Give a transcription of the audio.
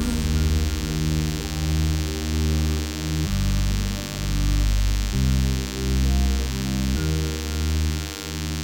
(no speech)